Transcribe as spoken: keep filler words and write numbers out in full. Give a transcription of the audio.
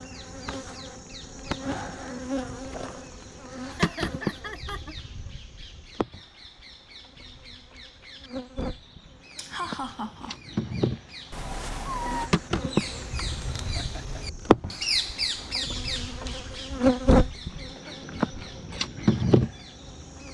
(no speech)